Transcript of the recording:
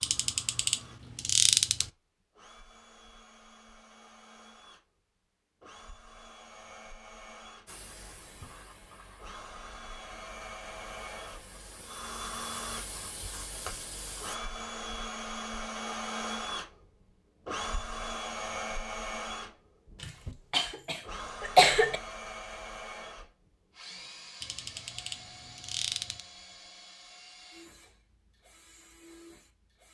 (no speech)